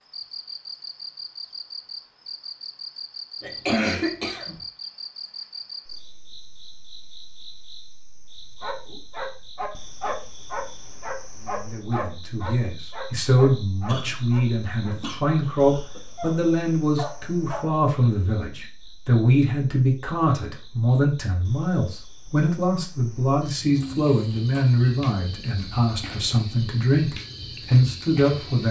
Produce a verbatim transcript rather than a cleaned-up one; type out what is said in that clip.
Lived within two years. He sowed much wheat and had a fine crop, but the land was too far from the village. The wheat had to be carted more than ten miles. When at last the blood ceased flowing, the man revived and asked for something to drink, and stood up for